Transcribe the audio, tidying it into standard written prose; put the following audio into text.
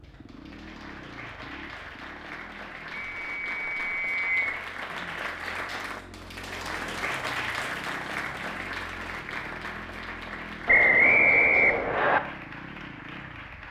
(no speech)